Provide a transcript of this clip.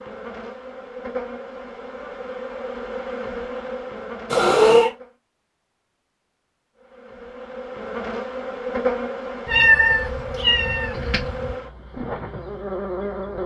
(no speech)